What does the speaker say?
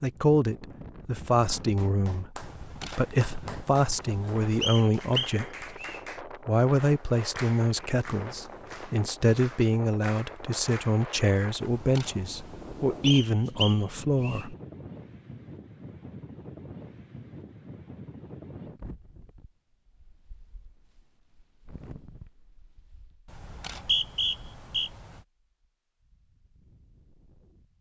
They called it the fasting room. But if fasting were the only object, why were they placed in those kettles, instead of being allowed to sit on chairs or benches, or even on the floor?